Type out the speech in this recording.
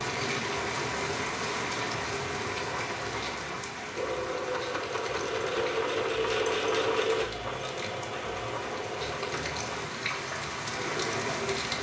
(no speech)